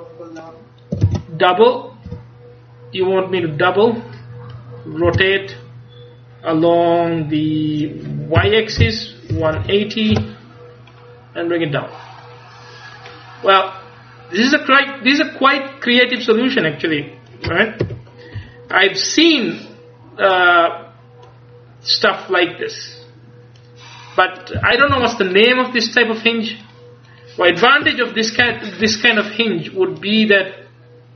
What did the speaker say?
double. You want me to double rotate along the y-axis 180 and bring it down. Well, this is a quite creative solution actually, right? I've seen stuff like this, but I don't know what's the name of this type of hinge. The advantage of this kind of hinge would be that